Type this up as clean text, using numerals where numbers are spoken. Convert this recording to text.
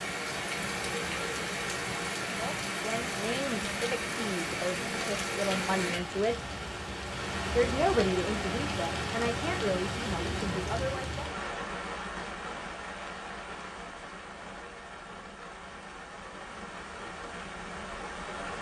Because put a little money into it. There's nobody to introduce us, and I can't really see how we can do otherwise.